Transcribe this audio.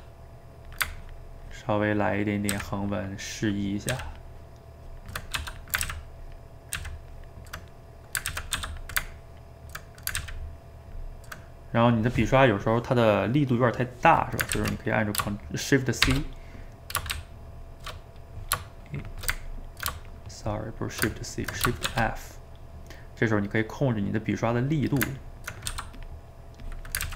稍微来一点点横纹，示意一下。然后你的笔刷有时候它的力度有点太大，是吧？所以说你可以按住 Shift+C。Sorry， 不是 Shift+C，Shift+F。这时候你可以控制你的笔刷的力度。